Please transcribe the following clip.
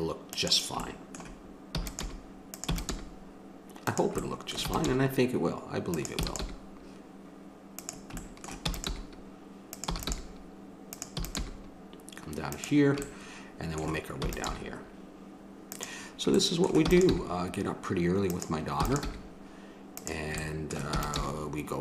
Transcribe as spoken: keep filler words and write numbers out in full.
look just fine. I hope it'll look just fine, and I think it will. I believe it will. Come down here, and then we'll make our way down here. So this is what we do. Uh, get up pretty early with my daughter, and uh, we go